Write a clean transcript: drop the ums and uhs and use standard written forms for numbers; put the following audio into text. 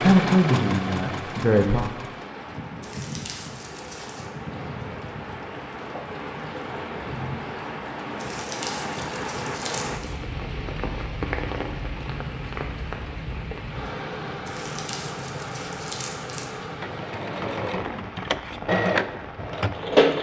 haven't played the game very long.